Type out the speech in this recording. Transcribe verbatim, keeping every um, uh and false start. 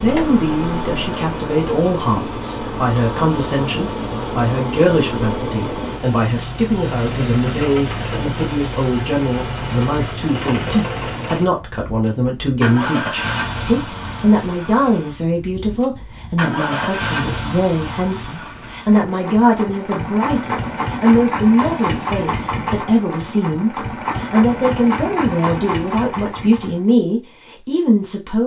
Then indeed does she captivate all hearts, by her condescension, by her girlish vivacity, and by her skipping about as in the days when the hideous old general, the life too full of teeth, had not cut one of them at two guineas each. And that my darling is very beautiful, and that my husband is very handsome, and that my guardian has the brightest and most benevolent face that ever was seen, and that they can very well do without much beauty in me, even suppose